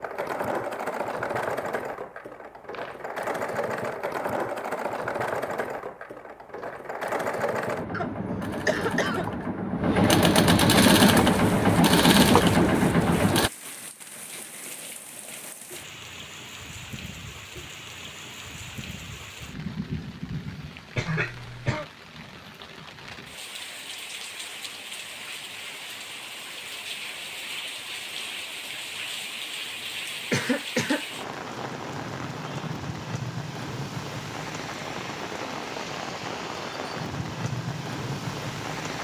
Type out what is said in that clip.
(no speech)